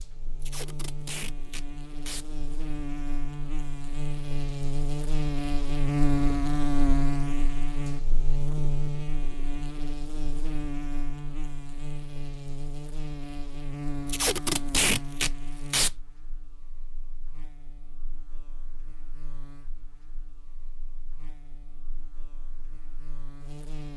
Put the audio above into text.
(no speech)